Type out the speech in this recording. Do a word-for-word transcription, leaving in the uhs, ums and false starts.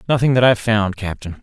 Nothing that I've found, Captain.